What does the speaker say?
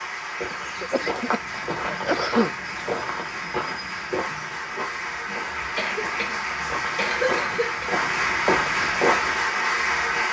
(no speech)